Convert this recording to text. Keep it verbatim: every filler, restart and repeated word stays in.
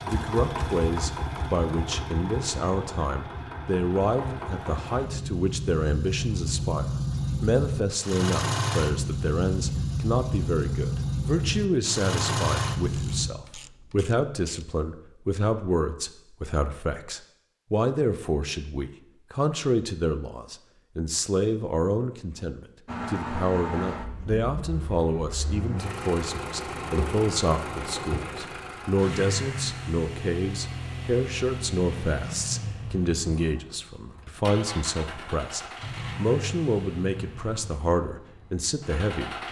the corrupt ways by which in this our time they arrive at the height to which their ambitions aspire. Manifestly enough declares that their ends cannot be very good. Virtue is satisfied with himself, without discipline, without words, without effects. Why therefore should we, contrary to their laws, enslave our own contentment to the power of another? They often follow us even to cloisters and philosophical schools. Nor deserts, nor caves, hair shirts, nor fasts can disengage us from them. It finds himself oppressed. Motion will but make it press the harder and sit the heavier.